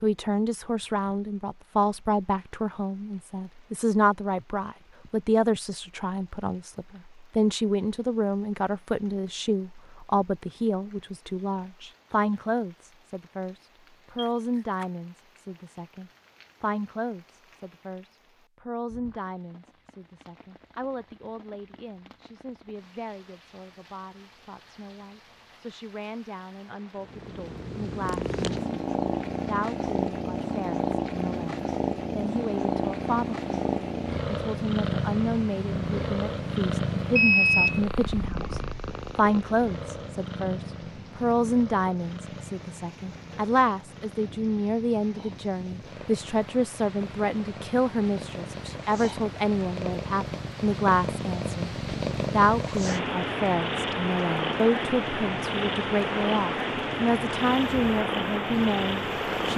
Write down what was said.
So he turned his horse round and brought the false bride back to her home and said, "This is not the right bride. Let the other sister try and put on the slipper." Then she went into the room and got her foot into the shoe, all but the heel, which was too large. "Fine clothes," said the first. "Pearls and diamonds," said the second. "Fine clothes," said the first. "Pearls and diamonds," said the second. "I will let the old lady in. She seems to be a very good sort of a body," thought Snow White. So she ran down and unbolted the door, and the glass said, "Thou too art fairest in the land." Then he waited till her father came and told him that the unknown maiden who had been at the feast had hidden herself in the pigeon house. "Fine clothes," said the first. "Pearls and diamonds," said the second. At last, as they drew near the end of the journey, this treacherous servant threatened to kill her mistress if she ever told anyone what had happened. And the glass answered, "Thou, queen, art fairest in the land." Owed to a prince who lived a great way off, and as the time drew near for her to be married, she